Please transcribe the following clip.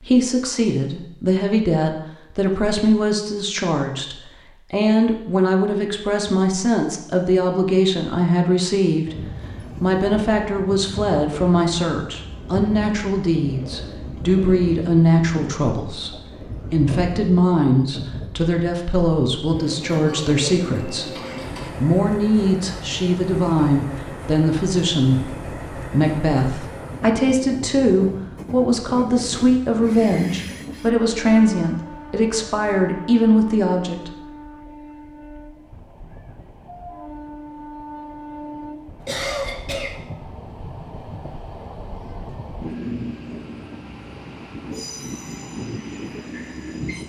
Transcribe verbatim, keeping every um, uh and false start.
He succeeded. The heavy debt that oppressed me was discharged, and when I would have expressed my sense of the obligation I had received, my benefactor was fled from my search. Unnatural deeds do breed unnatural troubles. Infected minds to their deaf pillows will discharge their secrets. More needs she the divine than the physician. Macbeth. I tasted, too, what was called the sweet of revenge, but it was transient. It expired even with the object.